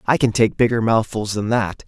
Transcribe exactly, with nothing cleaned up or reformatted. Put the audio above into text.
I can take bigger mouthfuls than that.